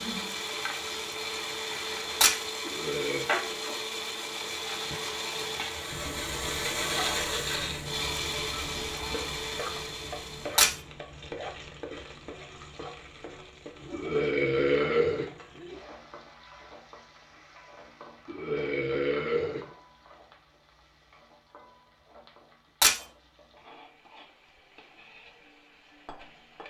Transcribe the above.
(no speech)